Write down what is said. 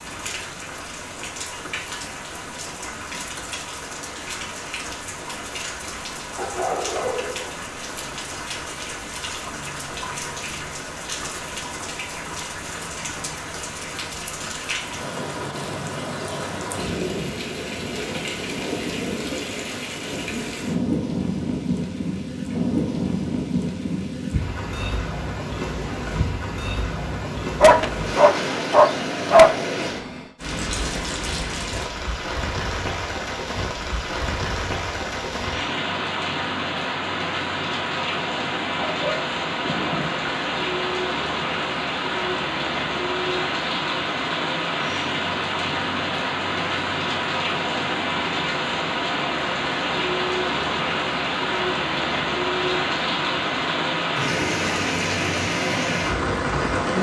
(no speech)